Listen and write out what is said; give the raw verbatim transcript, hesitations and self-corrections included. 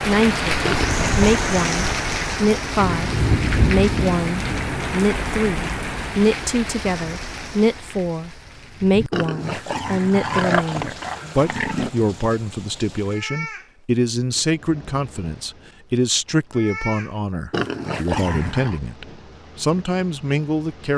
ninety, make one, knit five, make one, knit three, knit two together, knit four, make one, and knit the remainder. But, your pardon for the stipulation, it is in sacred confidence. It is strictly upon honor, without intending it. Sometimes mingle the character